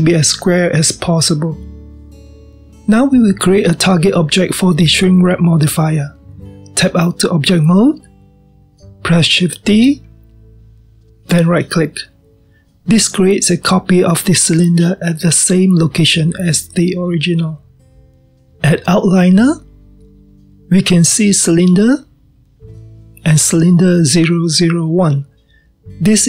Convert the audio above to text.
be as square as possible. Now we will create a target object for the shrink wrap modifier. Tap out to Object Mode, press Shift D, then right click. This creates a copy of the cylinder at the same location as the original. At Outliner, we can see cylinder and cylinder 001. This